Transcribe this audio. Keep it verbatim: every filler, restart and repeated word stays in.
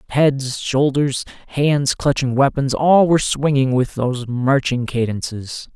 Heads, shoulders, hands clutching weapons, all were swinging with those marching cadences.